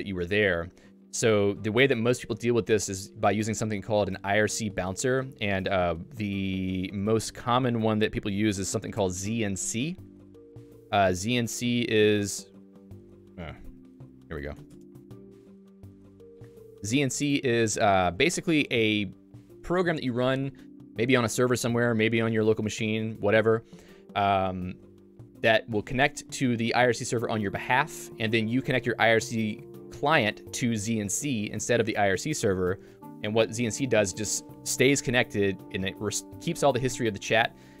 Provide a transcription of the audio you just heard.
that you were there. So the way that most people deal with this is by using something called an IRC bouncer. And the most common one that people use is something called ZNC. ZNC is... here we go. ZNC is basically a program that you run maybe on a server somewhere, maybe on your local machine, whatever, that will connect to the IRC server on your behalf, and then you connect your IRC client to ZNC instead of the IRC server. And what ZNC does just stays connected, and it keeps all the history of the chat,